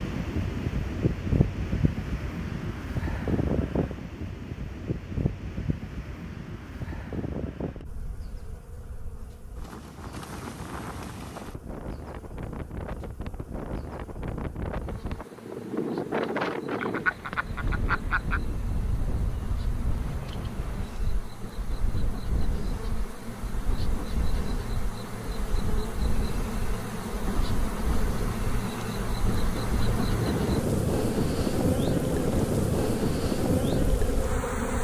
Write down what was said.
(no speech)